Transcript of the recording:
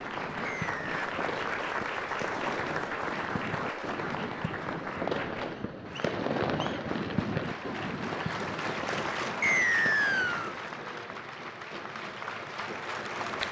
(no speech)